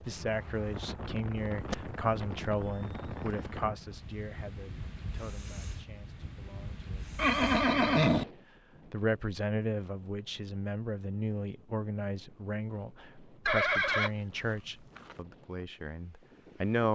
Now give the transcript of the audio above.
This sacrilege came near causing trouble and would have cost us dear had the totem not chanced to belong to a community, the representative of which is a member of the newly organized Wrangell Presbyterian Church of the Glacier. And I know